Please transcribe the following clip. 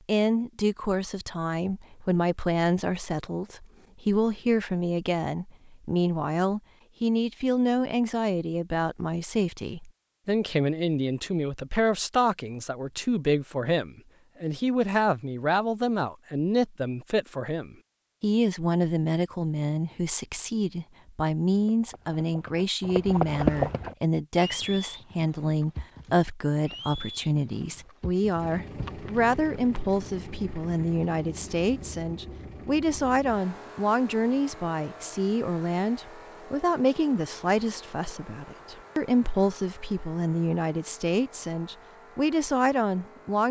In due course of time, when my plans are settled, he will hear from me again. Meanwhile, he need feel no anxiety about my safety." Then came an Indian to me with a pair of stockings that were too big for him, and he would have me ravel them out and knit them fit for him. He is one of the medical men who succeed by means of an ingratiating manner in the dexterous handling of good opportunities. We are rather impulsive people in the United States, and we decide on long journeys by sea or land without making the slightest fuss about it. We're impulsive people in the United States, and we decide on long